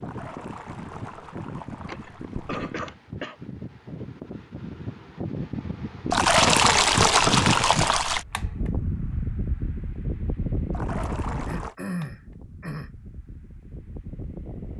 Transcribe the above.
(no speech)